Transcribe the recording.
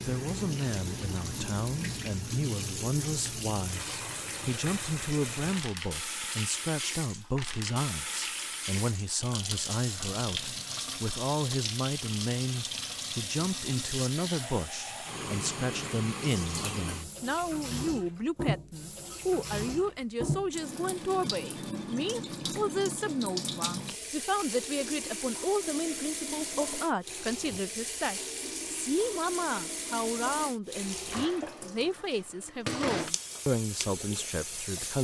There was a man in our town, and he was wondrous wise. He jumped into a bramble bush and scratched out both his eyes. And when he saw his eyes were out, with all his might and main, he jumped into another bush and scratched them in again. Now you, Blue Captain, who are you and your soldiers going to obey? Me or the Subnose one? We found that we agreed upon all the main principles of art considered as such. See, Mama, how round and pink their faces have grown. During the Sultan's trip through the country,